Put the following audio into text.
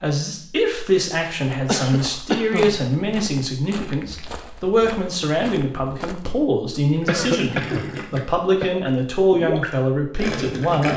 As if this action had some mysterious and menacing significance, the workmen surrounding the publican paused in indecision. The publican and the tall young fellow repeated one